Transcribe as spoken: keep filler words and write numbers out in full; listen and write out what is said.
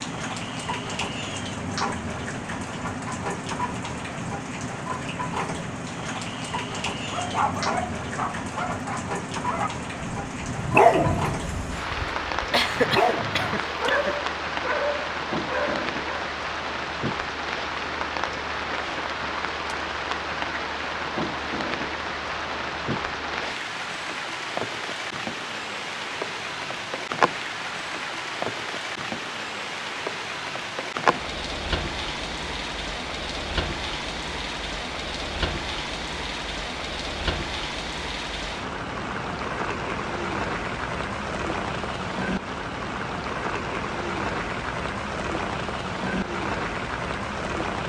(no speech)